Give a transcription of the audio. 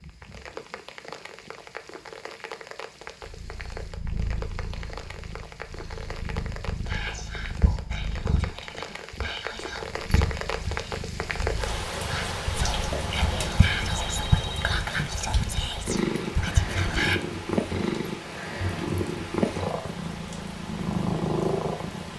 (no speech)